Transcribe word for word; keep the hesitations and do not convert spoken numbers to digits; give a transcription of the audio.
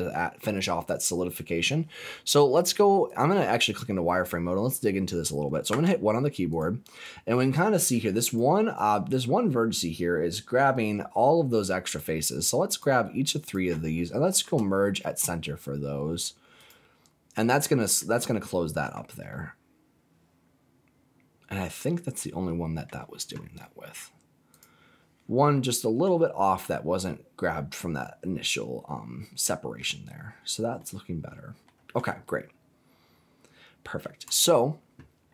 finish off that solidification. So let's go, I'm going to actually click into wireframe mode and let's dig into this a little bit. So I'm going to hit one on the keyboard and we can kind of see here, this one, uh, this one vertex here is grabbing all of those extra faces. So let's grab each of three of these and let's go merge at center for those. And that's going to, that's going to close that up there. And I think that's the only one that that was doing that with. One just a little bit off that wasn't grabbed from that initial um, separation there. So that's looking better. Okay, great. Perfect. So